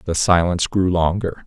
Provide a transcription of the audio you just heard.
The silence grew longer.